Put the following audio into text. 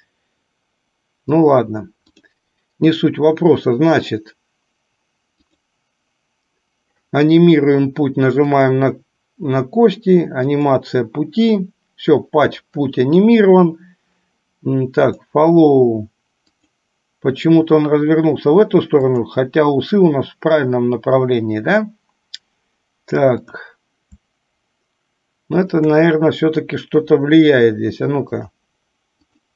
Ну ладно, не суть вопроса. Значит, анимируем путь, нажимаем на кости, анимация пути. Все, путь анимирован. Так, follow. Почему-то он развернулся в эту сторону, хотя усы у нас в правильном направлении, да? Так. Это, наверное, все-таки что-то влияет здесь. А ну-ка.